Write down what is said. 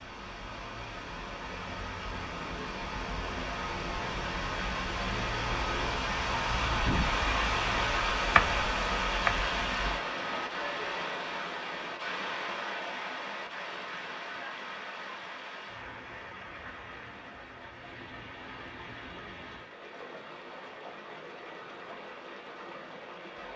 (no speech)